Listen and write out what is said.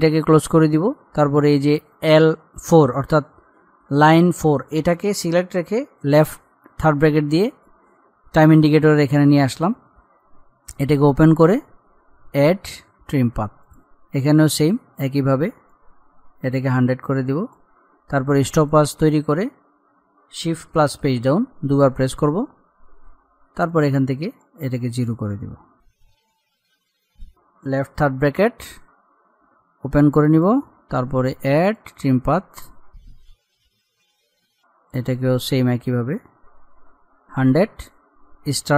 এটাকে ক্লোজ করে দিব। তারপরে এই যে L4 অর্থাৎ লাইন 4 এটাকে সিলেক্ট রেখে লেফট থার্ড ব্র্যাকেট দিয়ে টাইম ইন্ডিকেটর এখানে নিয়ে আসলাম। এটাকে ওপেন করে অ্যাড ট্রিম পাথ, এখানেও সেম একইভাবে এটাকে 100 করে দিব। তারপরে স্টপ ওয়াচ তৈরি করে শিফট প্লাস পেজ ডাউন দুবার প্রেস করব। তারপর এখান থেকে এটাকে 0 করে দিব। লেফট থার্ড ব্র্যাকেট ওপেন করে নিব। তারপরে অ্যাড ট্রিম পাথ, এটাকেও সেম একইভাবে 100 স্টার্ট